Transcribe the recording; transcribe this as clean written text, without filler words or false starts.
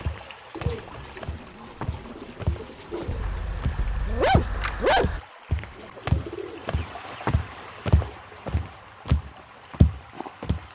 (no speech)